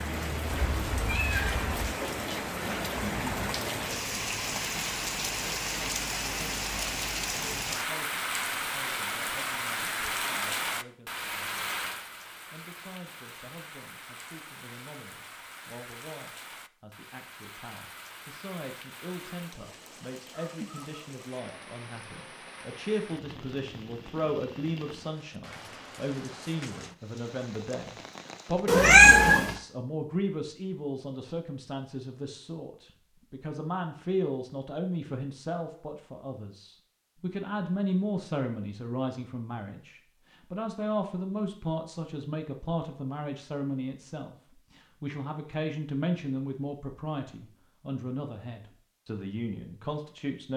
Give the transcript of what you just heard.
And besides this, the husband had frequently the nominal, while the wife has the actual power. Besides, an ill temper makes every condition of life unhappy. A cheerful disposition will throw a gleam of sunshine over the scenery of a November day. Poverty and sickness are more grievous evils under circumstances of this sort, because a man feels not only for himself but for others. We can add many more ceremonies arising from marriage, but as they are for the most part such as make a part of the marriage ceremony itself, we shall have occasion to mention them with more propriety under another head. So the union constitutes no